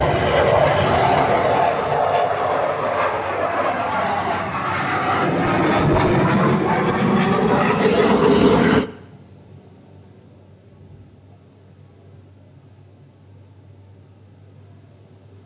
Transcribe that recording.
(no speech)